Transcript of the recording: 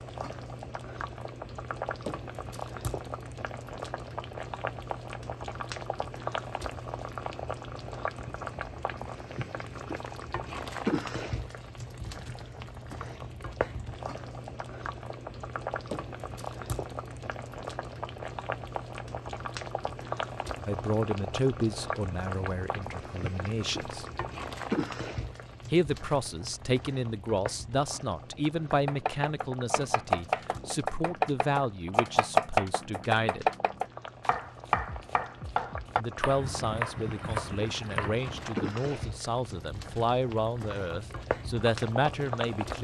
Broadematopes or narrower intercolumniations. Here the process taken in the gross does not, even by mechanical necessity, support the value which is supposed to guide it. The 12 signs with the constellation arranged to the north and south of them fly around the Earth so that the matter may be clear